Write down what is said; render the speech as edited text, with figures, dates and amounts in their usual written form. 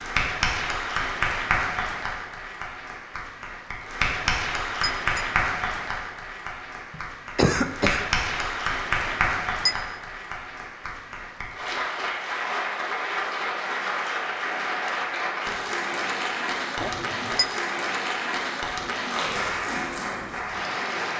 (no speech)